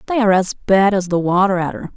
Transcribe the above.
They are as bad as the water adder.